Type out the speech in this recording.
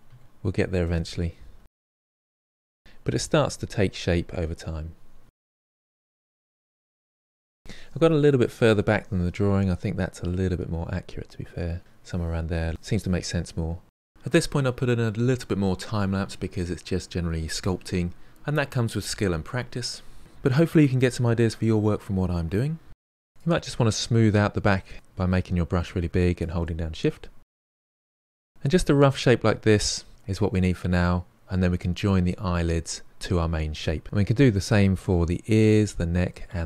We'll get there eventually. But it starts to take shape over time. I've got a little bit further back than the drawing. I think that's a little bit more accurate, to be fair. Somewhere around there. Seems to make sense more. At this point I'll put in a little bit more time-lapse because it's just generally sculpting, and that comes with skill and practice. But hopefully you can get some ideas for your work from what I'm doing. You might just want to smooth out the back by making your brush really big and holding down Shift. And just a rough shape like this is what we need for now, and then we can join the eyelids to our main shape. And we can do the same for the ears, the neck and